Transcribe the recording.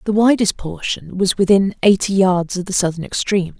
The widest portion was within 80 yards of the southern extreme.